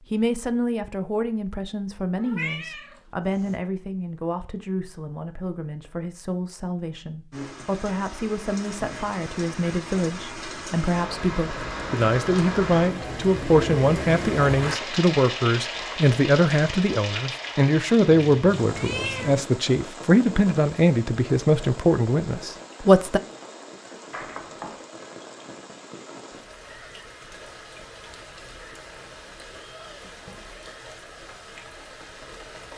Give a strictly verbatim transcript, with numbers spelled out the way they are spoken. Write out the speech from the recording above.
He may suddenly, after hoarding impressions for many years, abandon everything and go off to Jerusalem on a pilgrimage for his soul's salvation. Or perhaps he will suddenly set fire to his native village, and perhaps do both. Denies that we have the right to apportion one half the earnings to the workers and the other half to the owners. And you're sure they were burglar tools? Asked the chief, for he depended on Andy to be his most important witness. What's that?